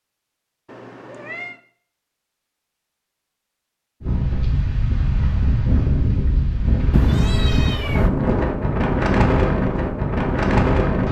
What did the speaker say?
(no speech)